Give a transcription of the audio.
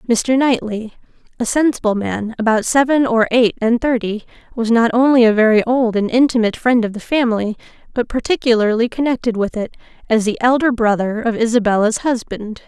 Mr. Knightley, a sensible man, about 7 or 8 and 30, was not only a very old and intimate friend of the family, but particularly connected with it, as the elder brother of Isabella's husband.